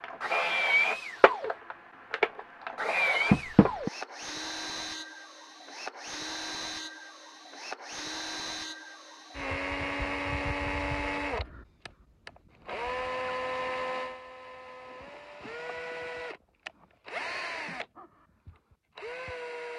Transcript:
(no speech)